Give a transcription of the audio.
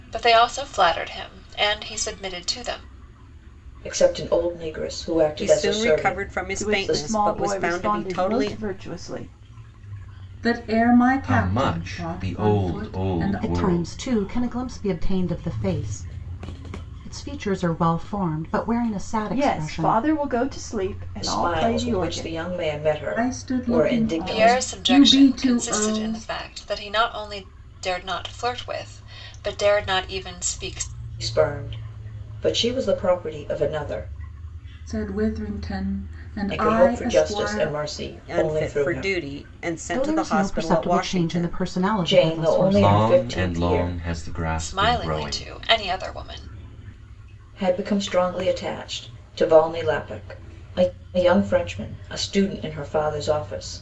But they also flattered him, and he submitted to them. Except an old negress who acted as a servant. He soon recovered from his faintness, but was found to be totally virtuously. That ere my captain much the old and at times, too, can a glimpse be obtained of the face. Its features are well formed, but wearing a sad expression. Yes, father will go to sleep, and I'll play the organ. Which the young man met her were indignant. Pierre's subjection consisted in the fact that he not only dared not flirt with, but dared not even speak. Spurned, but she was the property of another. Said Witherington, and could hope for justice and mercy only through for duty, and sent to the hospital at Washington. In the personality Jane, though only long in 15th and long year, has the grass been growing to any other woman, had become strongly attached to Volney Lapuc, a young Frenchman, a student in her father's office.